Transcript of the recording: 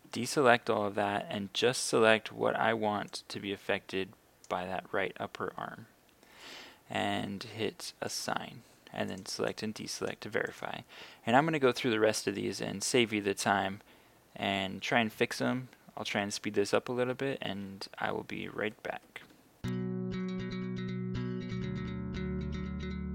deselect all of that and just select what I want to be affected by that right upper arm. And hit assign. And then select and deselect to verify. And I'm going to go through the rest of these and save you the time and try and fix them. I'll try and speed this up a little bit, and I will be right back.